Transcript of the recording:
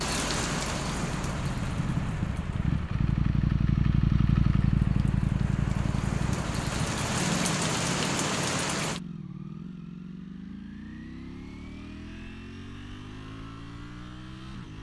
(no speech)